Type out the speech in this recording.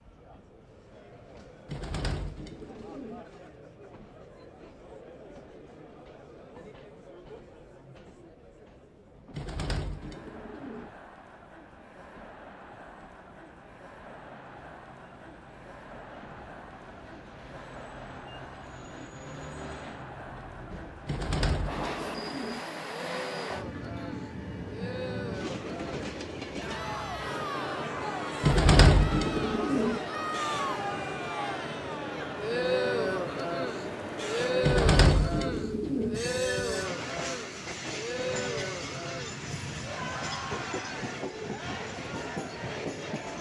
(no speech)